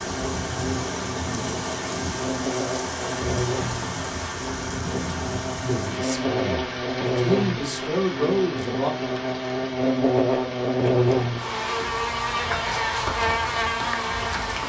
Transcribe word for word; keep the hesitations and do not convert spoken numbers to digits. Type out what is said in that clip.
This morning, the king bestowed robes upon